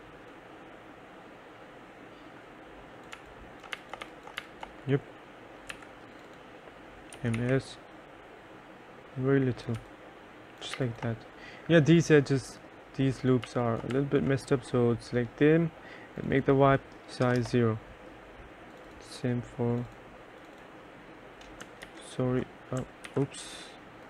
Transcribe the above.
Yep. MS. Very little. Just like that. Yeah, these edges, these loops are a little bit messed up, so select them and make the wipe size 0. Same for, sorry, oops,